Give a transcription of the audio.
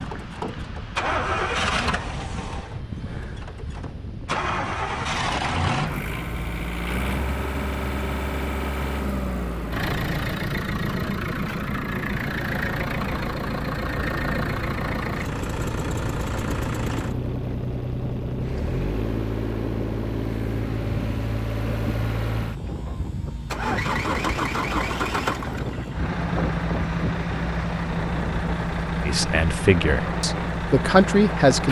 And figures. The country has